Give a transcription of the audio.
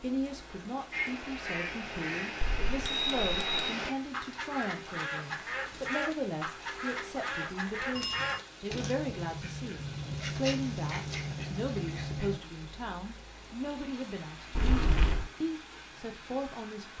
Phineas could not keep himself from feeling that Mrs. Low intended to triumph over him, but nevertheless he accepted the invitation. They were very glad to see him, explaining that, as nobody was supposed to be in town, nobody had been asked to meet him. He set forth on this